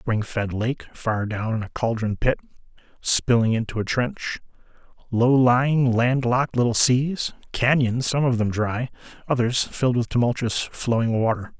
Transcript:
spring-fed lake far down in a cauldron pit, spilling into a trench, low-lying, landlocked little seas, canyons, some of them dry, others filled with tumultuous flowing water.